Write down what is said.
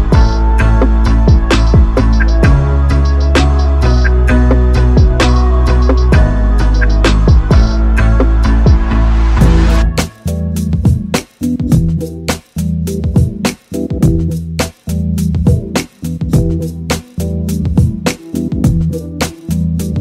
(no speech)